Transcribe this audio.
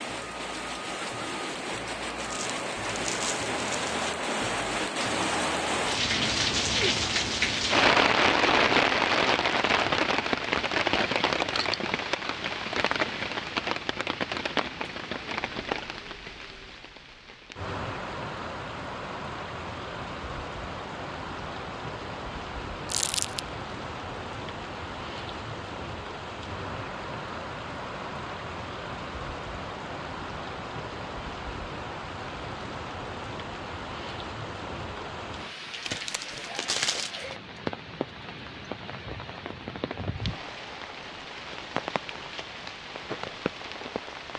(no speech)